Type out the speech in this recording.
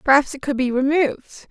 Perhaps it could be removed.